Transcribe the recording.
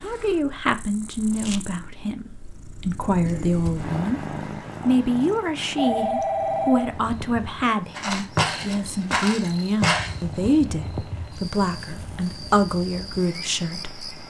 How do you happen to know about him? Inquired the old woman. Maybe you are she who ought to have had him. Yes, indeed I am. They did. The blacker and uglier grew the shirt,